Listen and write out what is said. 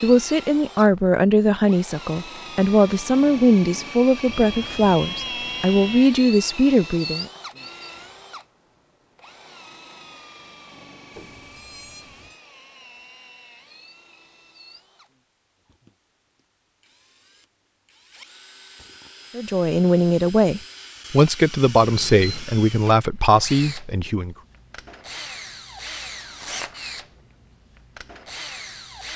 You will sit in the arbor under the honeysuckle, and while the summer wind is full of the breath of flowers, I will read you the sweeter breathing. Your joy in winning it away. Let's get to the bottom safe, and we can laugh at Posse and Hue and